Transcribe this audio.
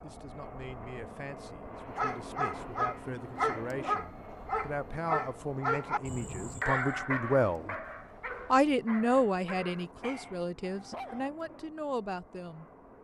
This does not mean mere fancies, which we dismiss without further consideration, but our power of forming mental images upon which we dwell. I didn't know I had any close relatives, and I want to know about them.